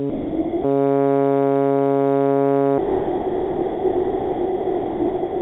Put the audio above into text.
(no speech)